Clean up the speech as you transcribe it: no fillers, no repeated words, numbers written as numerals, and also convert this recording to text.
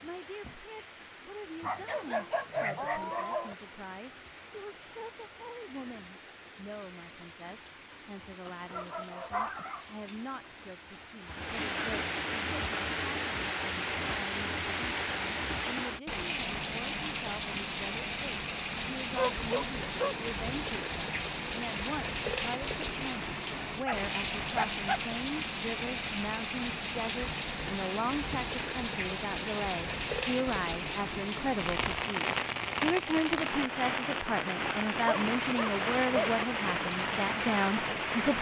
My dear Pip, what have you done? cried the princess in surprise. You were such a holy woman. No, my princess, answered Aladdin with emotion. I have not killed the tea. That is very stupid. How could you have done so? I am not the beast. And the magician having poised himself at his brother's gate, he resolved immediately to revenge himself, and at once departed for China, where, after crossing plains, rivers, mountains, deserts, and a long tract of country without delay, he arrived after incredible fatigue. He returned to the princess's apartment, and without mentioning a word of what had happened, sat down and completely